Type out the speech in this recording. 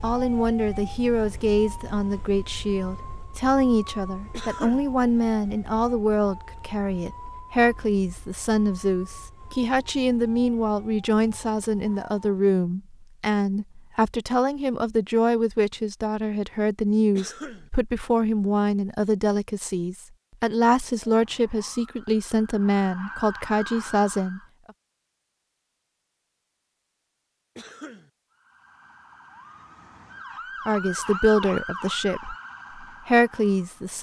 All in wonder, the heroes gazed on the great shield, telling each other that only one man in all the world could carry it, Heracles, the son of Zeus. Kihachi in the meanwhile rejoined Sazan in the other room, and, after telling him of the joy with which his daughter had heard the news, put before him wine and other delicacies. At last his lordship has secretly sent a man called Kaji Sazan. Argus, the builder of the ship. Heracles, the